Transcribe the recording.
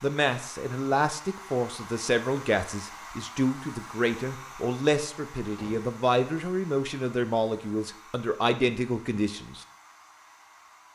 The mass and elastic force of the several gases is due to the greater or less rapidity of the vibratory motion of their molecules under identical conditions.